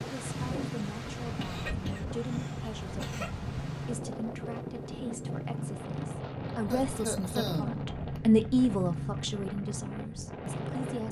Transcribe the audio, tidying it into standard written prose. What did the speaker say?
despise the natural vows and legitimate pleasures of life is to contract a taste for excesses, a restlessness of heart, and the evil of fluctuating desires, as